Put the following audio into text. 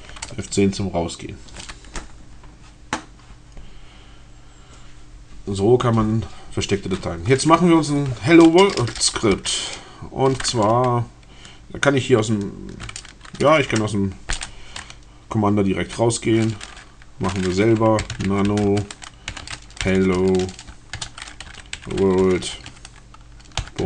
F10 zum Rausgehen. So kann man versteckte Dateien. Jetzt machen wir uns ein Hello World Skript. Und zwar, da kann ich hier aus dem, ja, ich kann aus dem Commander direkt rausgehen. Machen wir selber nano Hello World